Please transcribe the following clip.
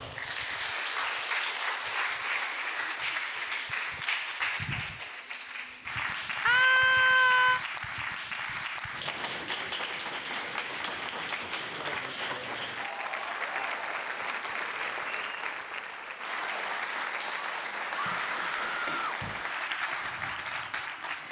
(no speech)